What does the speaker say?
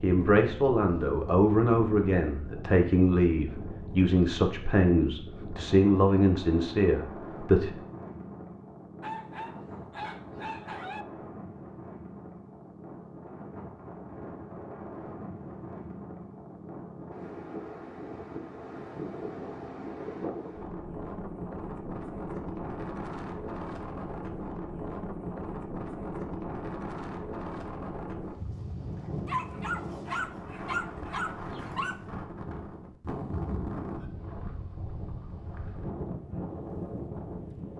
He embraced Orlando over and over again at taking leave, using such pains to seem loving and sincere that